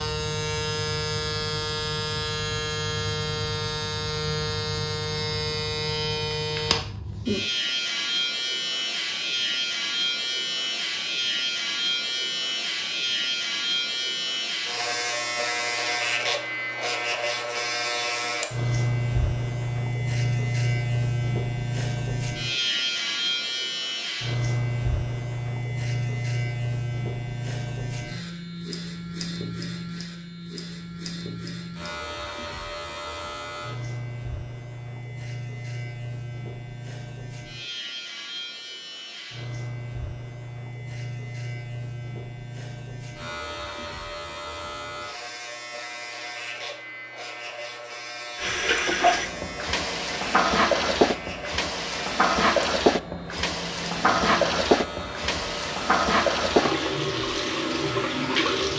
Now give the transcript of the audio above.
(no speech)